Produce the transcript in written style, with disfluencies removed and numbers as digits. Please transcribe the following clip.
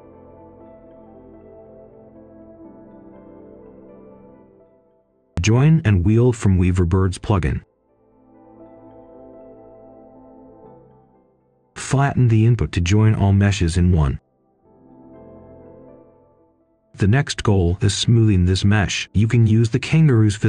Join and wheel from Weaverbirds plugin. Flatten the input to join all meshes in one. The next goal is smoothing this mesh. You can use the Kangaroo's